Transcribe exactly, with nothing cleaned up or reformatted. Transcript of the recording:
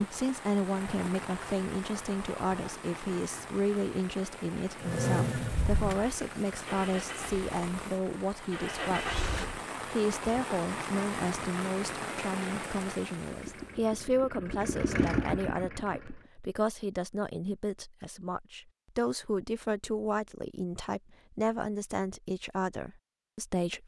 since anyone can make a thing interesting to others if he is really interested in it himself. Therefore, Recic makes others see and know what he describes. He is therefore known as the most charming conversationalist. He has fewer complexes than any other type, because he does not inhibit as much. Those who differ too widely in type never understand each other. Stage